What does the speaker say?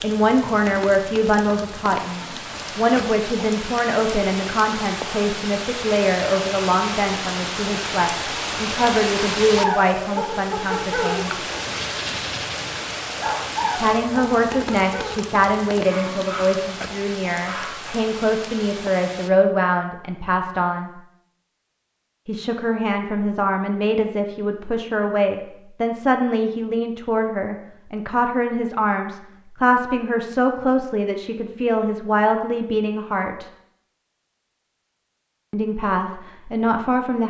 In one corner were a few bundles of cotton, one of which had been torn open and the contents placed in a thick layer over the long bench on which he had slept, and covered with a blue and white homespun counterpane. Patting her horse's neck, she sat and waited until the voices drew nearer, came close beneath her as the road wound, and passed on. He shook her hand from his arm and made as if he would push her away, then suddenly he leaned toward her and caught her in his arms, clasping her so closely that she could feel his wildly beating heart. Path, and not far from the